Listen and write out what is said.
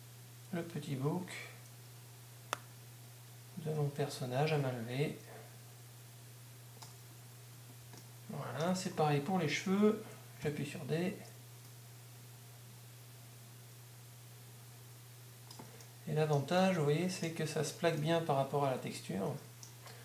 le petit book de mon personnage à main levée. Voilà, c'est pareil pour les cheveux, j'appuie sur D. Et l'avantage, vous voyez, c'est que ça se plaque bien par rapport à la texture.